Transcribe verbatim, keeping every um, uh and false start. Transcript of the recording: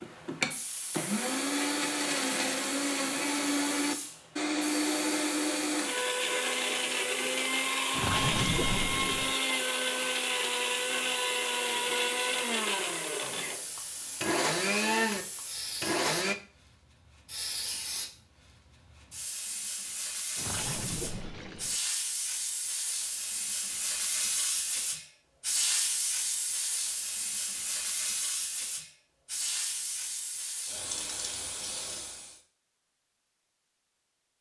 (no speech)